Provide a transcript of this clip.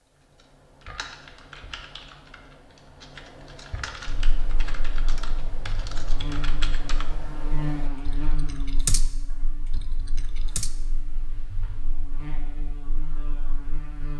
(no speech)